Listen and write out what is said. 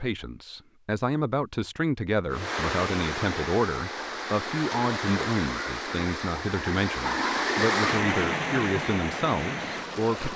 patience, as I am about to string together, without any attempted order, a few odds and ends of things not hitherto mentioned, but which are either curious in themselves or